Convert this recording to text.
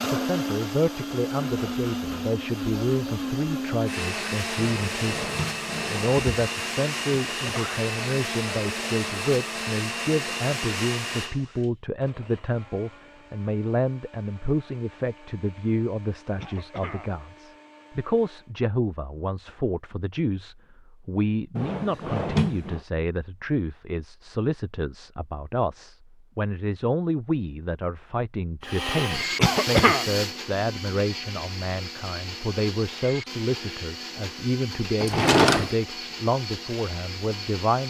The center, vertically under the gable, there should be room for 3 trigrades or 3 notations, in order that the center intercolumniation by its greater width may give ample room for people to enter the temple and may lend an imposing effect to the view of the statues of the gods. Because Jehovah once fought for the Jews, we need not continue to say that the truth is solicitous about us, when it is only we that are fighting to attain it. They deserve the admiration of mankind, for they were so solicitous as even to be able to predict long beforehand with divine